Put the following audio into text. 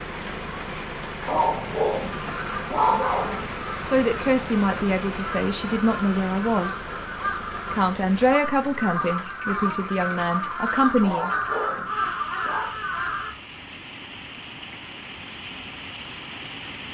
so that Kirsty might be able to say she did not know where I was. Count Andrea Cavalcanti, repeated the young man, accompanying.